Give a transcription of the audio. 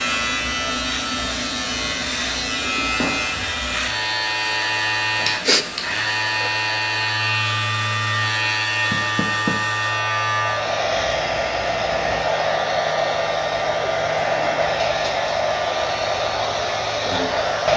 (no speech)